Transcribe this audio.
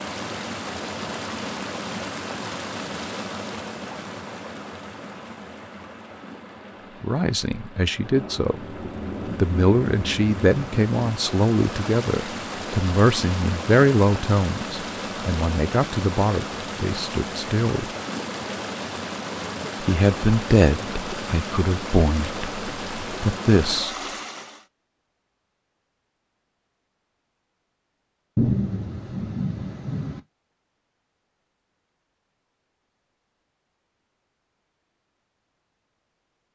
rising as she did so. The miller and she then came on slowly together, conversing in very low tones, and when they got to the bottom, they stood still. He had been dead, I could have borne it, but this...